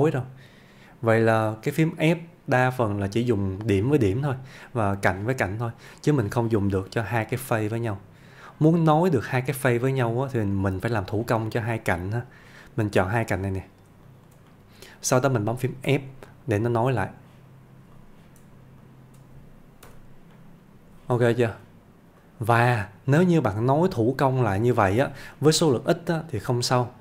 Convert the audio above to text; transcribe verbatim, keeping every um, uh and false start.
đâu. Vậy là cái phím F đa phần là chỉ dùng điểm với điểm thôi và cạnh với cạnh thôi, chứ mình không dùng được cho hai cái phase với nhau. Muốn nối được hai cái phase với nhau á, thì mình phải làm thủ công cho hai cạnh ha. Mình chọn hai cạnh này nè, sau đó mình bấm phím F để nó nối lại. Ok chưa? Và nếu như bạn nối thủ công lại như vậy á, với số lượng ít á, thì không sao.